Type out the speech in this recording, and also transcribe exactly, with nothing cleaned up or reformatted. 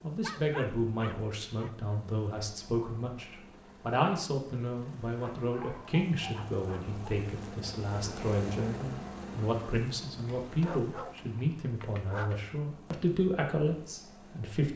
Of this beggar whom my horse smote down thou hast spoken much, but I sought to know by what road a king should go when he taketh his last royal journey, and what princes and what people should meet him upon either shore. But the two acolytes and fifty